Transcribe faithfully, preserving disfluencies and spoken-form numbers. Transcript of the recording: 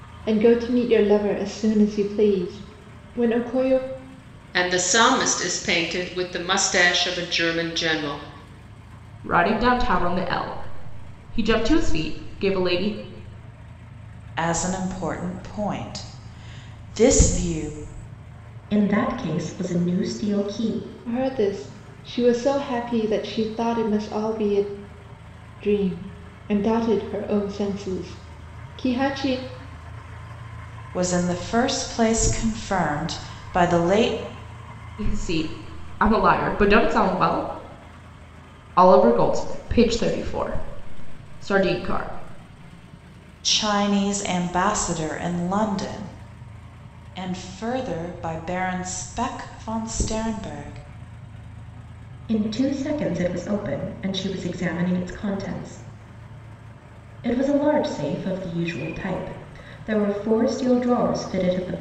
and go to meet your lover as soon as you please. When Okoyo... And the psalmist is painted with the mustache of a German general. Riding downtown on the L. He jumped to his feet, gave a lady... As an important point, this view... In that case was a new steel key. I heard this. She was so happy that she thought it must all be a dream, and doubted her own senses. Kihachi was in the first place confirmed by the late... See, I'm a liar, but don't it sound well? Oliver Goldsmith, page thirty-four. Sardine car. Chinese ambassador in London, and further by Baron Speck von Sternberg. In two seconds it was open, and she was examining its contents. It was a large safe of the usual type. There were four steel drawers fitted at the